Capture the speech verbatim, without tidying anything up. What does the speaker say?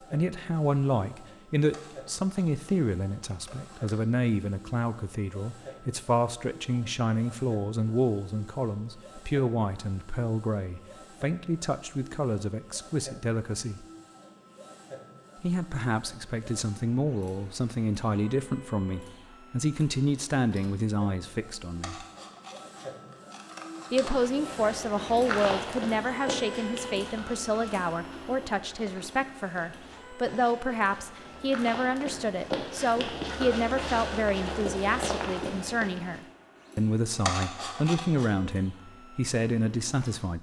And yet how unlike, in that something ethereal in its aspect, as of a nave in a cloud cathedral, its far-stretching shining floors and walls and columns, pure white and pearl grey, faintly touched with colours of exquisite delicacy. He had perhaps expected something more, or something entirely different from me, as he continued standing with his eyes fixed on me. The opposing force of a whole world could never have shaken his faith in Priscilla Gower, or touched his respect for her, but though, perhaps, he had never understood it, so he had never felt very enthusiastically concerning her. Then with a sigh, and looking around him, he said in a dissatisfied